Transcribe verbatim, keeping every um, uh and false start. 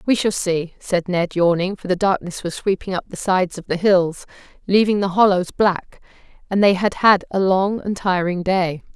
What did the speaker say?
"We shall see," said Ned, yawning, for the darkness was sweeping up the sides of the hills, leaving the hollows black, and they had had a long and tiring day.